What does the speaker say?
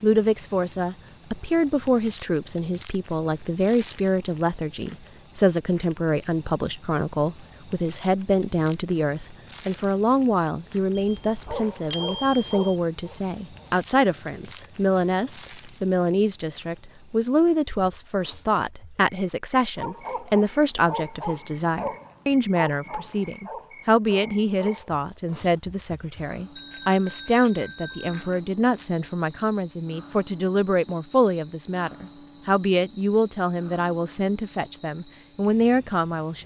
Ludovic Sforza appeared before his troops and his people like the very spirit of lethargy, says a contemporary unpublished chronicle, with his head bent down to the earth, and for a long while he remained thus pensive and without a single word to say. Outside of France, Milaness, the Milanese district, was Louis XII's first thought at his accession, and the first object of his desire. Strange manner of proceeding. Howbeit he hid his thought, and said to the secretary, "I am astounded that the emperor did not send for my comrades and me for to deliberate more fully of this matter. Howbeit you will tell him that I will send to fetch them, and when they are come I will